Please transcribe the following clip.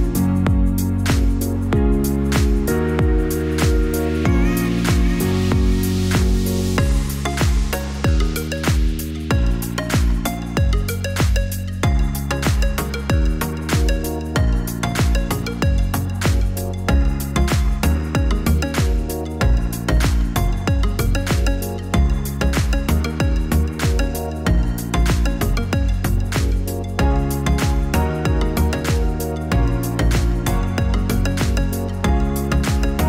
(no speech)